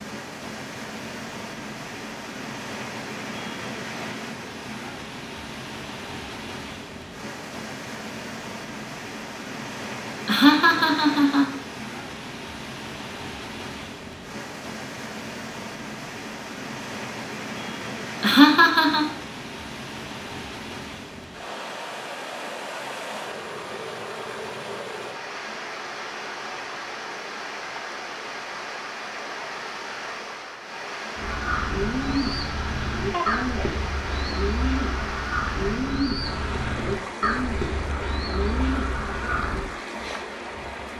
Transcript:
(no speech)